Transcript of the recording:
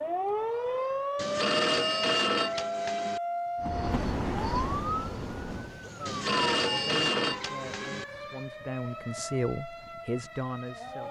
Once down conceal his Dana's self.